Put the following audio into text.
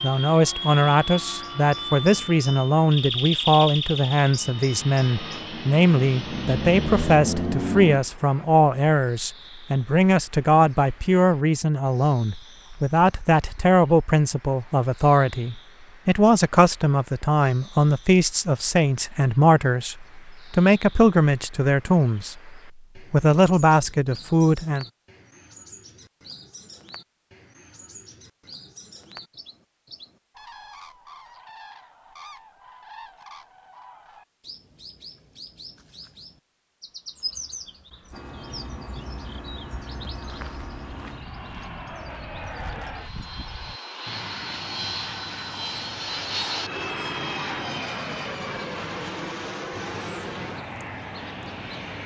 Thou knowest, Honoratus, that for this reason alone did we fall into the hands of these men, namely, that they professed to free us from all errors, and bring us to God by pure reason alone, without that terrible principle of authority. It was a custom of the time, on the feasts of saints and martyrs, to make a pilgrimage to their tombs, with a little basket of food and